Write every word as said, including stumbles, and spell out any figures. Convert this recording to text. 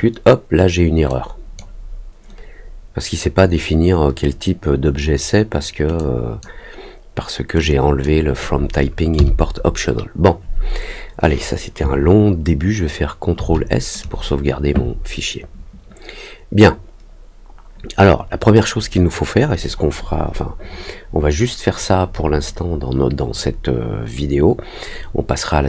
Puis hop, là j'ai une erreur. Parce qu'il ne sait pas définir quel type d'objet c'est, parce que euh, parce que j'ai enlevé le from typing import optional. Bon, allez, ça c'était un long début, je vais faire contrôle S pour sauvegarder mon fichier. Bien. Alors, la première chose qu'il nous faut faire, et c'est ce qu'on fera, enfin, on va juste faire ça pour l'instant dans, dans cette euh, vidéo, on passera à la